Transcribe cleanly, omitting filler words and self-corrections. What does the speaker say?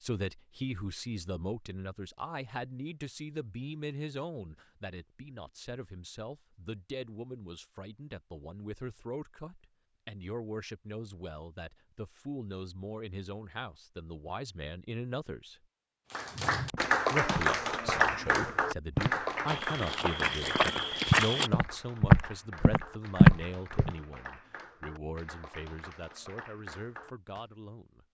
so that he who sees the mote in another's eye had need to see the beam in his own, that it be not said of himself, the dead woman was frightened at the one with her throat cut? And your worship knows well that the fool knows more in his own house than the wise man in another's." "Requiem, Sancho," said the Duke, "I cannot give a gift, no, not so much as the breadth of my nail to anyone. Rewards and favors of that sort are reserved for God alone.